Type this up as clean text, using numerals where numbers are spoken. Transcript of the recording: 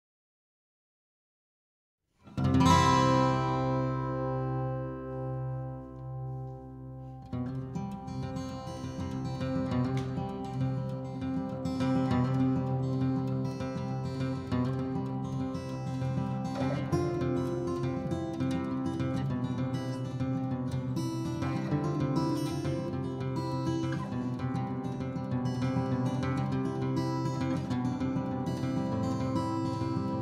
(no speech)